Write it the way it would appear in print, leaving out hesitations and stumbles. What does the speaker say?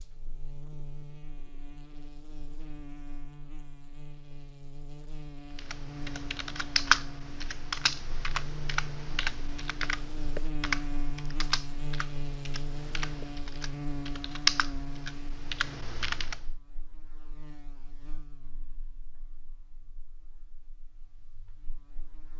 (no speech)